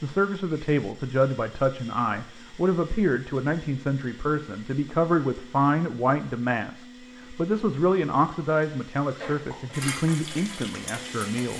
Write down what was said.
The surface of the table, to judge by touch and eye, would have appeared to a 19th century person to be covered with fine white damask, but this was really an oxidized metallic surface that could be cleaned instantly after a meal.